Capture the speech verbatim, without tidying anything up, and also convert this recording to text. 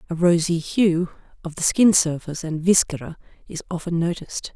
A rosy hue of the skin surface and viscera is often noticed.